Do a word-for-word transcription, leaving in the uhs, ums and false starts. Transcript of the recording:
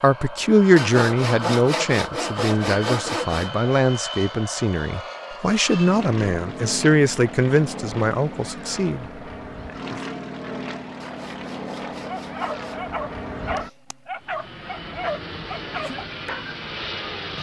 Our peculiar journey had no chance of being diversified by landscape and scenery. Why should not a man as seriously convinced as my uncle succeed?